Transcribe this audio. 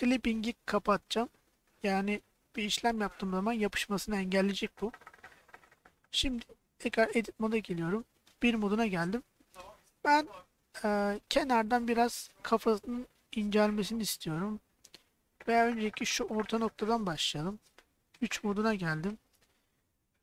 clipping'i kapatacağım. Yani bir işlem yaptığım zaman yapışmasını engelleyecek bu. Şimdi tekrar edit moda geliyorum. Bir moduna geldim. Ben kenardan biraz kafasının incelmesini istiyorum. Ve önceki şu orta noktadan başlayalım. 3 moduna geldim.